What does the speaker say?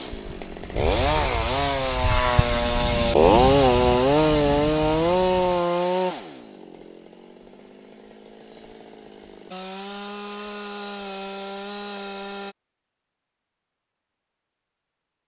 (no speech)